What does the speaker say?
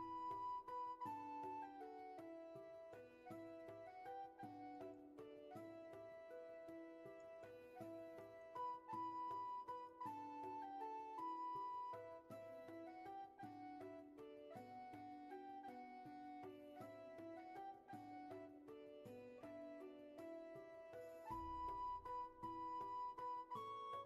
(no speech)